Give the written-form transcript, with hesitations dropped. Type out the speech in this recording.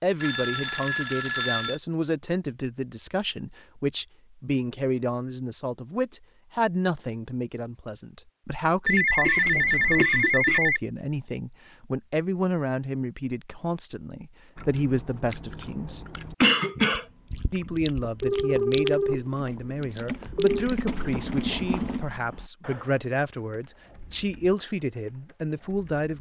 Everybody had congregated around us, and was attentive to the discussion, which, being carried on as in the salt of wit, had nothing to make it unpleasant. But how could he possibly have supposed himself faulty in anything, when everyone around him repeated constantly that he was the best of kings? Deeply in love, that he had made up his mind to marry her, but through a caprice which she, perhaps, regretted afterwards, she ill-treated him, and the fool died of